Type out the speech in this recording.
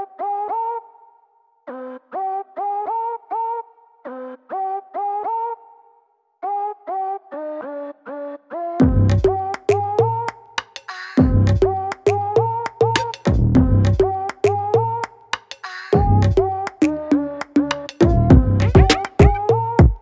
(no speech)